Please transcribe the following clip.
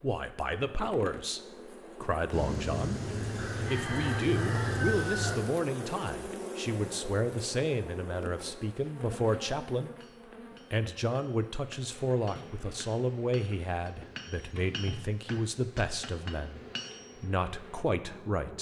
"Why, by the powers!" cried Long John. "If we do, we'll miss the morning tide." She would swear the same, in a manner of speaking, before Chaplain, and John would touch his forelock with a solemn way he had that made me think he was the best of men. Not quite right.